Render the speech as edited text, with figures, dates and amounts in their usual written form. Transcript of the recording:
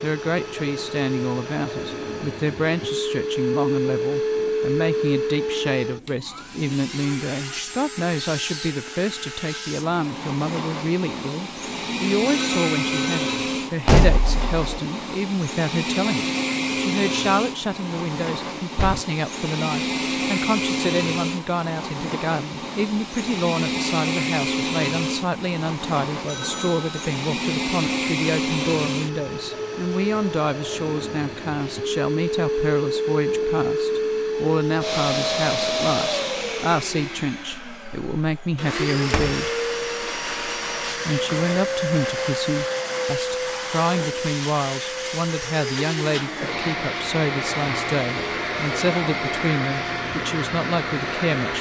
There are great trees standing all about it, with their branches stretching long and level, and making a deep shade of rest even at noonday. God knows I should be the first to take the alarm if your mother were really ill. We always saw when she had her headaches at Helston, even without her telling us. She heard Charlotte shutting the windows and fastening up for the night, unconscious that anyone had gone out into the garden. Even the pretty lawn at the side of the house was laid unsightly and untidy by the straw that had been wafted upon it through the open door and windows. And we on divers shores now cast shall meet our perilous voyage past, all in our Father's house at last. R.C. Trench. It will make me happier indeed. And she went up to him to kiss him, asked, crying between whiles, wondered how the young lady could keep up so this last day, and settled it between them that she was not likely to care much